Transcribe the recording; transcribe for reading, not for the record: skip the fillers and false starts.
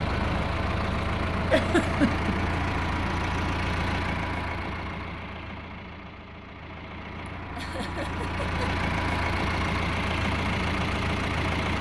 (no speech)